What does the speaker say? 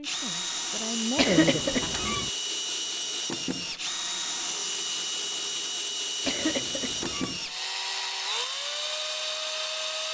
but I never needed caffeine.